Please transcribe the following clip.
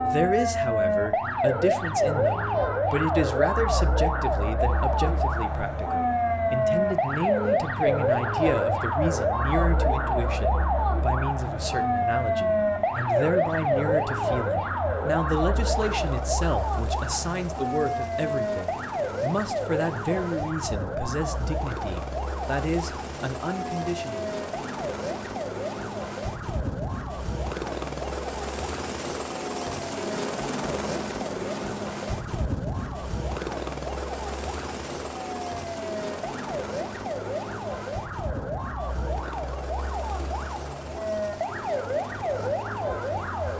There is, however, a difference in them, but it is rather subjectively than objectively practical, intended namely to bring an idea of the reason nearer to intuition by means of a certain analogy, and thereby nearer to feeling. Now the legislation itself, which assigns the worth of everything, must for that very reason possess dignity, that is, an unconditional